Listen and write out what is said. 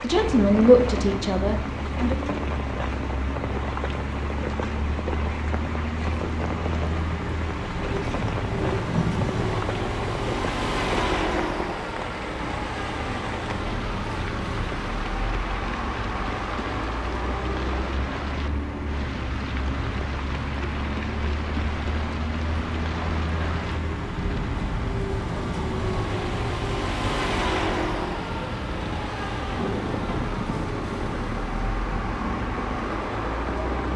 The gentlemen looked at each other and agreed.